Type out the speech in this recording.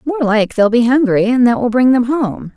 More like they'll be hungry and that will bring them home.